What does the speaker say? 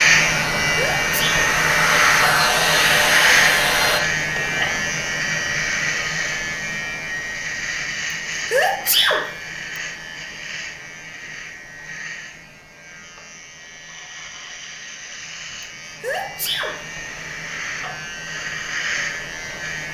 (no speech)